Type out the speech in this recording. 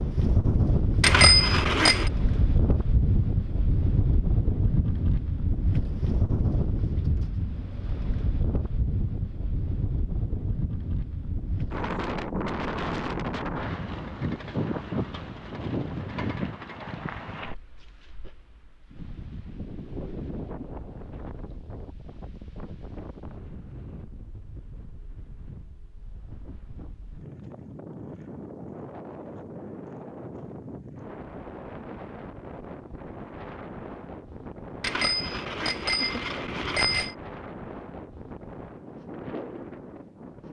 (no speech)